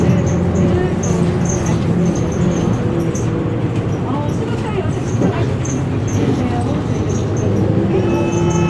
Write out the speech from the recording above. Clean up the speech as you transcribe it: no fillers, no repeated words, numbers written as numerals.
(no speech)